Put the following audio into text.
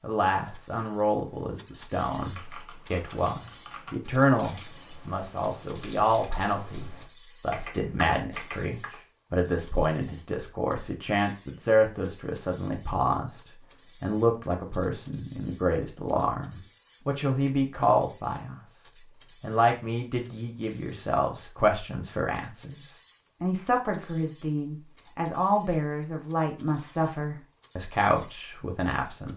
Alas, unrollable is the stone! Yet what? The eternal must also be all penalties! Thus did Madness preach. But at this point in his discourse it chanced that Zarathustra suddenly paused, and looked like a person in the greatest alarm. "What shall he be called by us? And like me did ye give yourselves questions for answers." And he suffered for his deed, as all bearers of light must suffer. His couch with an absence